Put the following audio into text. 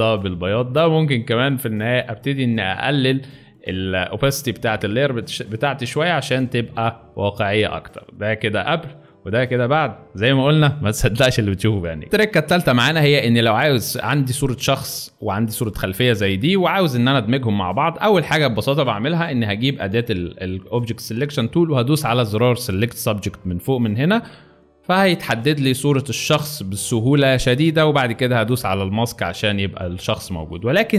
بالبياض ده. ممكن كمان في النهايه ابتدي ان اقلل الاوباسيتي بتاعت اللاير بتاعتي شويه عشان تبقى واقعيه اكتر. ده كده قبل وده كده بعد. زي ما قلنا ما تصدقش اللي بتشوفه بعينيك. التركه الثالثه معانا هي ان لو عاوز عندي صوره شخص وعندي صوره خلفيه زي دي وعاوز ان انا ادمجهم مع بعض، اول حاجه ببساطه بعملها ان هجيب اداه الاوبجكت سيلكشن تول وهدوس على زرار سيلكت سبجكت من فوق من هنا، فهيتحدد لي صوره الشخص بسهوله شديده، وبعد كده هدوس على الماسك عشان يبقى الشخص موجود. ولكن